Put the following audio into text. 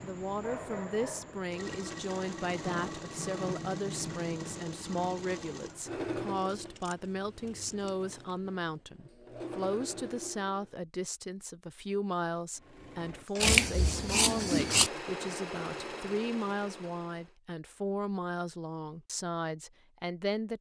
The water from this spring is joined by that of several other springs and small rivulets caused by the melting snows on the mountain, flows to the south a distance of a few miles, and forms a small lake which is about 3 miles wide and 4 miles long sides, and then the